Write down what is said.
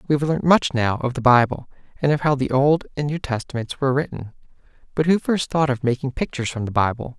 We've learned much now of the Bible and of how the Old and New Testaments were written. But who first thought of making pictures from the Bible?